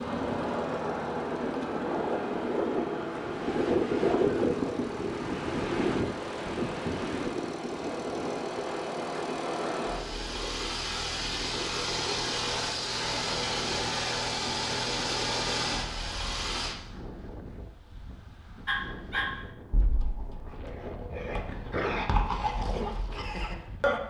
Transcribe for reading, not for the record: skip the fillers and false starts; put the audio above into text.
(no speech)